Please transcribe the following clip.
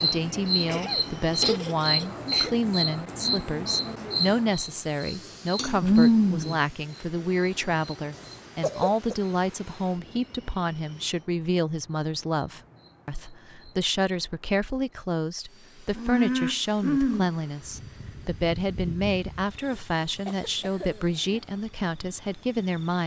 a dainty meal, the best of wine, clean linen, slippers, no necessary, no comfort was lacking for the weary traveler, and all the delights of home heaped upon him should reveal his mother's love. The shutters were carefully closed, the furniture shone with cleanliness. The bed had been made after a fashion that showed that Brigitte and the Countess had given their minds